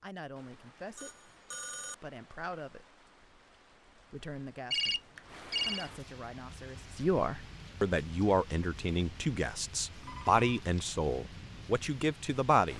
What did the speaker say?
I not only confess it, but am proud of it," returned the Gascon. "I'm not such a rhinoceros as you are." "That you are entertaining two guests, body and soul. What you give to the body,